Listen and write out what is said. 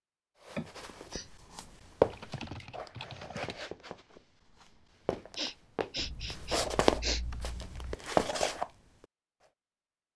(no speech)